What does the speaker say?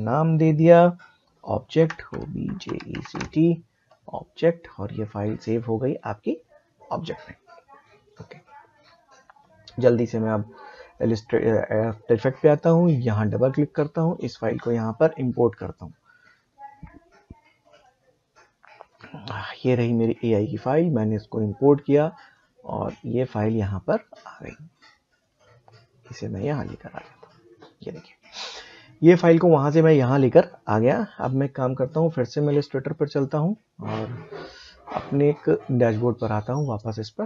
नाम दे दिया object object object, और ये फाइल सेव हो गई आपकी ऑब्जेक्ट में। ओके, जल्दी से मैं अब आफ्टर इफेक्ट पे आता हूँ, यहाँ डबल क्लिक करता हूँ, इस फाइल को यहाँ पर इंपोर्ट करता हूँ। ये रही मेरी AI की फाइल, मैंने इसको इंपोर्ट किया और ये फाइल यहाँ पर आ गई। इसे मैं यहाँ लेकर आ जाता हूँ। ये देखिए, ये फाइल को वहां से मैं यहाँ लेकर आ गया। अब मैं काम करता हूँ, फिर से मैं इलस्ट्रेटर पर चलता हूँ और अपने एक डैशबोर्ड पर आता हूँ, वापस इस पर